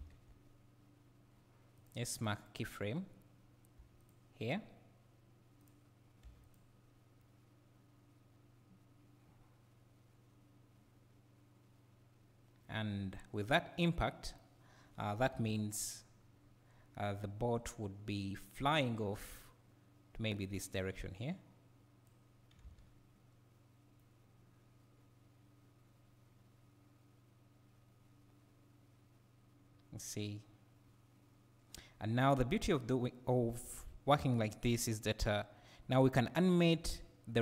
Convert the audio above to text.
a smart keyframe here. And with that impact, that means the boat would be flying off to maybe this direction here. Let's see. And now the beauty of working like this is that now we can animate